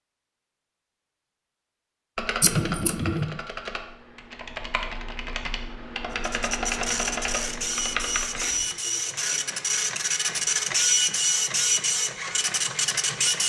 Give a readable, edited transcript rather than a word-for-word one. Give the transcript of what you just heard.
(no speech)